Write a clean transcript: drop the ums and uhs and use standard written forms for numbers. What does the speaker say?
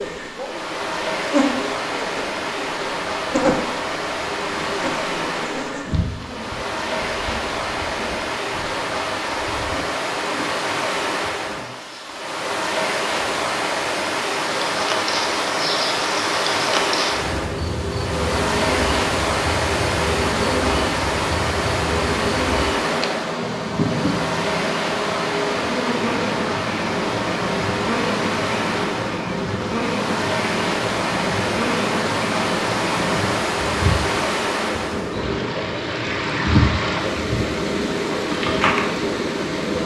(no speech)